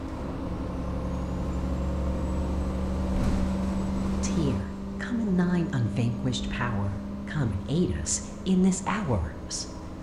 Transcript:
Tear, come in thine unvanquished power, come aid us in this hour.